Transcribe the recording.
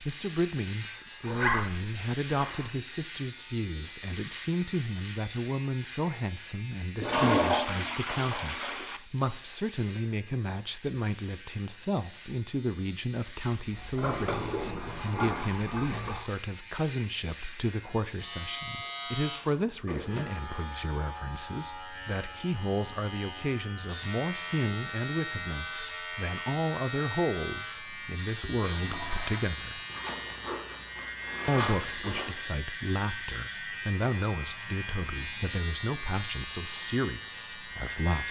Mr. Bridmead's slow brain had adopted his sister's views, and it seemed to him that a woman so handsome and distinguished as the Countess must certainly make a match that might lift himself into the region of county celebrities, and give him at least a sort of cousinship to the Quarter Sessions. It is for this reason, and please your reverences, that keyholes are the occasions of more sin and wickedness than all other holes in this world put together. All books which excite laughter, and thou knowest, dear Toby, that there is no passion so serious as laughter.